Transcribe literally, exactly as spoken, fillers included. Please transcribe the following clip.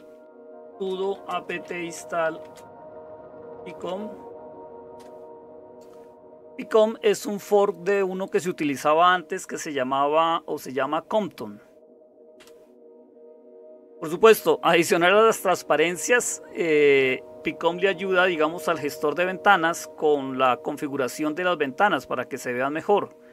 sudo apt install picom. Picom es un fork de uno que se utilizaba antes que se llamaba o se llama Compton. Por supuesto, adicional a las transparencias, eh, Picom le ayuda, digamos, al gestor de ventanas con la configuración de las ventanas para que se vean mejor.